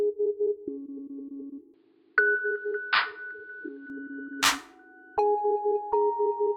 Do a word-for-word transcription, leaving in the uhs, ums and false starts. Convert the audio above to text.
(no speech)